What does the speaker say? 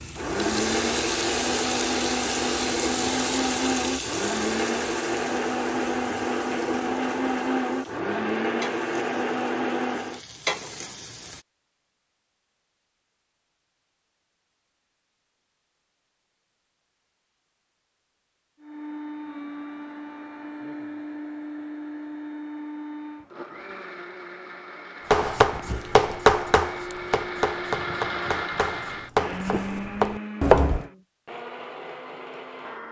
(no speech)